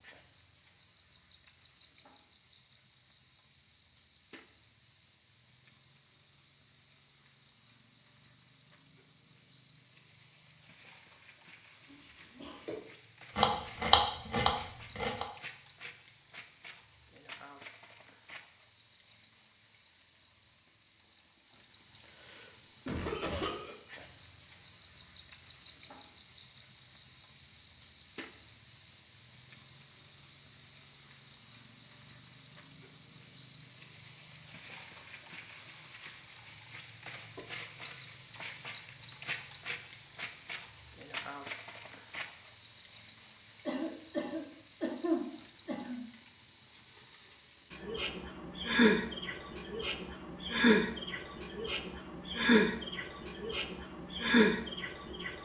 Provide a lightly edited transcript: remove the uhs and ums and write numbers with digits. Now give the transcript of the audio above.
(no speech)